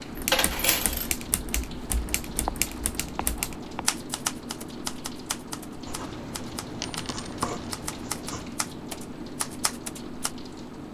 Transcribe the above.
(no speech)